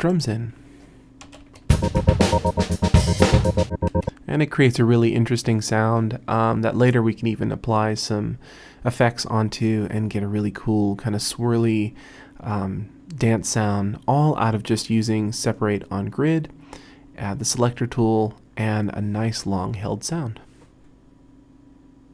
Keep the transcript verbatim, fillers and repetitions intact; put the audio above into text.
drums in. And it creates a really interesting sound um, that later we can even apply some effects onto and get a really cool kind of swirly um, dance sound, all out of just using separate on grid, add the selector tool, and a nice long held sound.